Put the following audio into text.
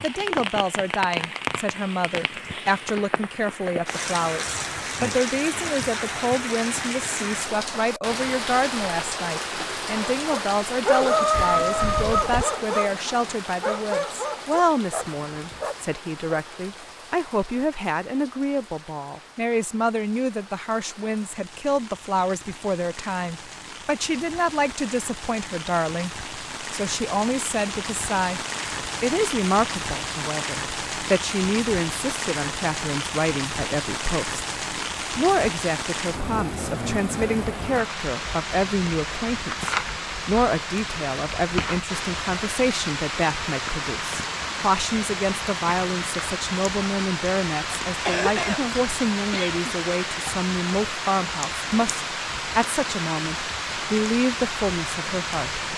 "The dingle bells are dying," said her mother, after looking carefully at the flowers. "But the reason is that the cold winds from the sea swept right over your garden last night, and dingle bells are delicate flowers and grow best where they are sheltered by the woods." "Well, Miss Moreland," said he directly, "I hope you have had an agreeable ball." Mary's mother knew that the harsh winds had killed the flowers before their time, but she did not like to disappoint her darling, so she only said with a sigh, It is remarkable, however, that she neither insisted on Catherine's writing at every post, nor exacted her promise of transmitting the character of every new acquaintance, nor a detail of every interesting conversation that Bath might produce. Cautions against the violence of such noblemen and baronets as delight in forcing young ladies away to some remote farmhouse must, at such a moment, relieve the fullness of her heart.